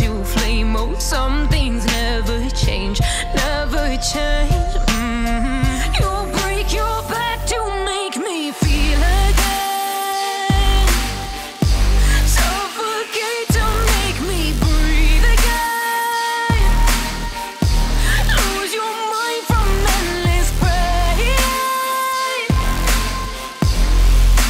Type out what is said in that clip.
still flame mode. Some things never change, never change. You'll break your back to make me feel again, suffocate to make me breathe again, lose your mind from endless pain.